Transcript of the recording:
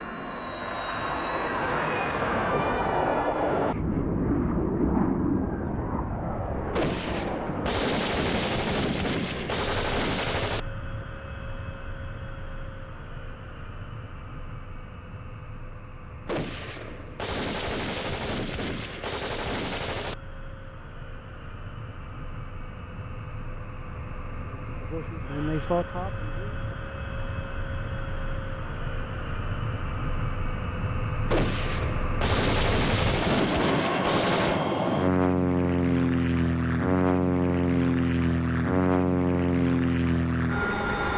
And they saw top.